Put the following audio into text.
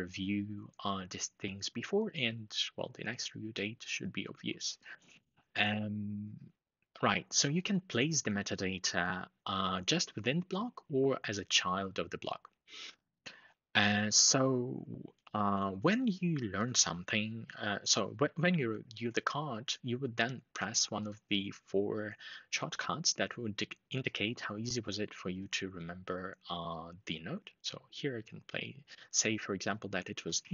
review these things before, and well, the next review date should be obvious. Right, so you can place the metadata just within the block or as a child of the block. So when you learn something, when you review the code, you would then press one of the 4 shortcuts that would indicate how easy was it for you to remember the node. So here I can say, for example, that it was